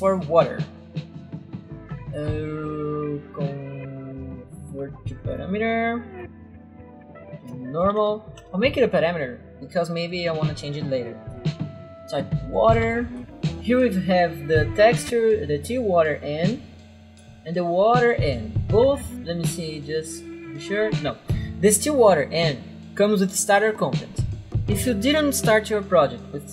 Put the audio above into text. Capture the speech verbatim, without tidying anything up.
for water. Uh, convert to parameter. Normal. I'll make it a parameter because maybe I want to change it later. Type water. Here we have the texture, the T water N, and the water N. Both, let me see, just be sure. No, the still water N comes with starter content. If you didn't start your project with